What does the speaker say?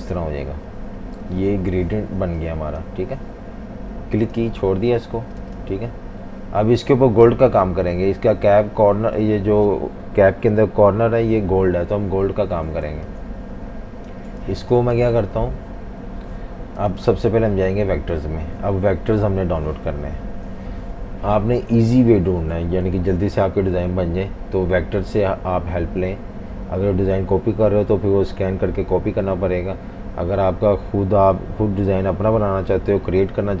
इस तरह हो जाएगा, ये ग्रेडियंट बन गया हमारा। ठीक है, क्लिक की, छोड़ दिया इसको। ठीक है, अब इसके ऊपर गोल्ड का काम करेंगे। इसका कैप कॉर्नर, ये जो कैप के अंदर कॉर्नर है ये गोल्ड है, तो हम गोल्ड का काम करेंगे। इसको मैं क्या करता हूँ, अब सबसे पहले हम जाएंगे वेक्टर्स में। अब वेक्टर्स हमने डाउनलोड करने हैं। आपने इजी वे ढूंढना है, यानी कि जल्दी से आपके डिज़ाइन बन जाए, तो वेक्टर से आप हेल्प लें। अगर डिज़ाइन कॉपी कर रहे हो तो फिर वो स्कैन करके कॉपी करना पड़ेगा। अगर आपका खुद आप डिज़ाइन अपना बनाना चाहते हो, क्रिएट करना